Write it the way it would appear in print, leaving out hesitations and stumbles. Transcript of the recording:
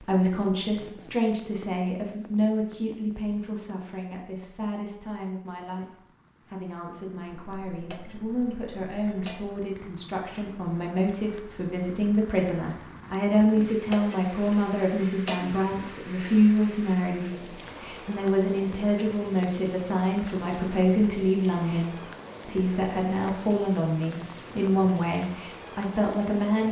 I was conscious, strange to say, of no acutely painful suffering at this saddest time of my life. Having answered my inquiries, the woman put her own sordid construction on my motive for visiting the prisoner. I had only to tell my poor mother of Mrs. Van Brandt's refusal to marry me, and there was an intelligible motive assigned for my proposing to leave London. Peace that had now fallen on me, in one way. I felt like a man